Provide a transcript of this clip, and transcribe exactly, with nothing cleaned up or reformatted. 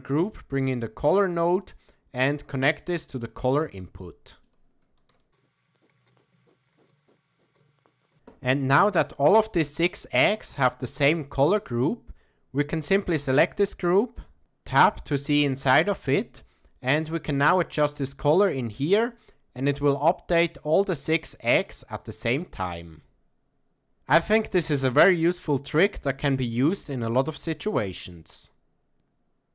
group, bring in the color node and connect this to the color input. And now that all of these six eggs have the same color group, we can simply select this group, tap to see inside of it, and we can now adjust this color in here, and it will update all the six eggs at the same time. I think this is a very useful trick that can be used in a lot of situations.